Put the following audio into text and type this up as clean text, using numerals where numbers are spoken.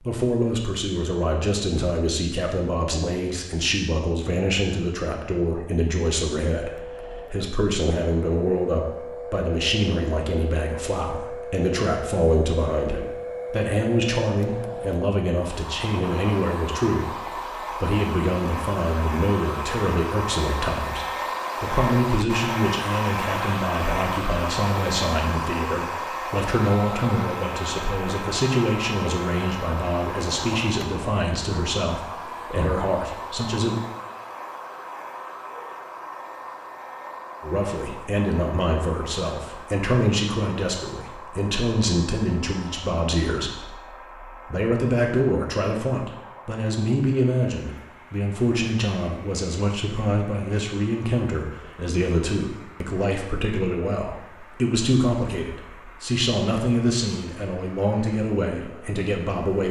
Before most pursuers arrive just in time to see Captain Bob's legs and shoe buckles vanish into the trapdoor in the joist overhead, his person having been whirled up by the machinery like any bag of flour, and the trap falling to behind him. That Anne was charming and loving enough to chain him anywhere was true, but he had begun to find the motor terribly irksome at times. The prominent position which Anne and Captain Bob occupied side by side in the theater left her no alternative but to suppose that the situation was arranged by Bob as a species of defiance to herself and her heart, such as it. Roughly, Anne did not mind for herself, and turning she cried desperately, in tones intended to reach Bob's ears, "They are at the back door, try the front." But as may be imagined, the unfortunate John was as much surprised by this re-encounter as the other two. Like life particularly well. It was too complicated. She saw nothing of the scene and only longed to get away, and to get Bob away